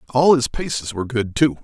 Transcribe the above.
All his paces were good, too.